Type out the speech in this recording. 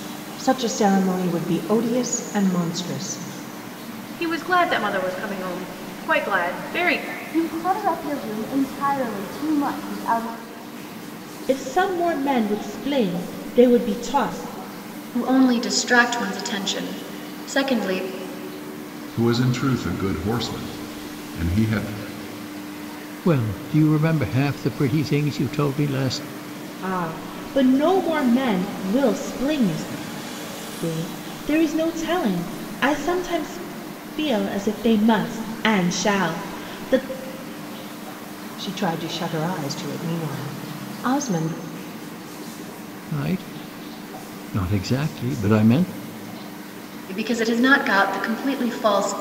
Such a ceremony would be odious and monstrous. He was glad that Mother was coming home. Quite glad. Very. You cluttered up your room entirely too much without... If some more men would spling, they would be tossed. Who only distract one's attention. Secondly... Who was in truth a good horseman, and he had... Well, do you remember half the pretty things you told me last... Ah, but no more men will spling you. See, there is no telling. I sometimes feel as if they must and shall. She tried to shut her eyes to it meanwhile. Osmond. Right. Not exactly, but I meant... Because it has not got the completely false